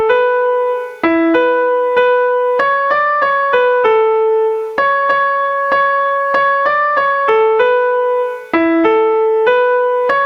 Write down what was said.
(no speech)